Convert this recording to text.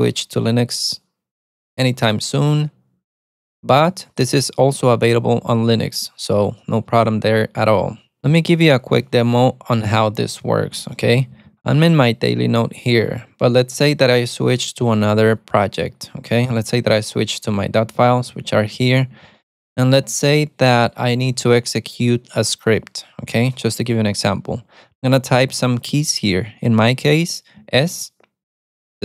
switch to Linux anytime soon, but this is also available on Linux, so no problem there at all. Let me give you a quick demo on how this works, okay? I'm in my daily note here, but let's say that I switch to another project, okay? Let's say that I switch to my .dot files, which are here, and let's say that I need to execute a script, okay? Just to give you an example, I'm gonna type some keys here. In my case, S,